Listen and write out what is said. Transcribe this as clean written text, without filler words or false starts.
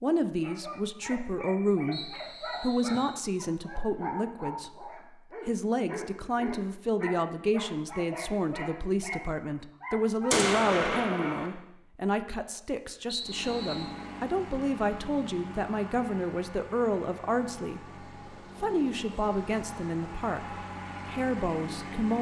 One of these was Trooper O'Roon, who was not seasoned to potent liquids. His legs declined to fulfill the obligations they had sworn to the police department. There was a little row at home, you know, and I cut sticks just to show them. I don't believe I told you that my governor was the Earl of Ardsley. Funny you should bob against them in the park. Hair bows, kimonos.